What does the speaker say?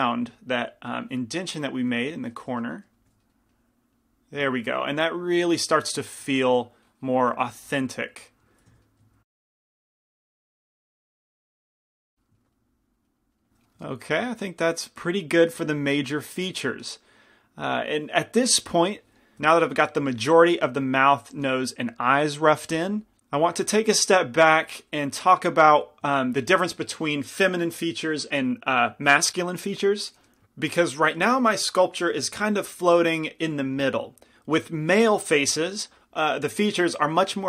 found that indentation that we made in the corner. There we go. And that really starts to feel more authentic. Okay, I think that's pretty good for the major features. And at this point, now that I've got the majority of the mouth, nose, and eyes roughed in, I want to take a step back and talk about the difference between feminine features and masculine features. Because right now my sculpture is kind of floating in the middle. With male faces, the features are much more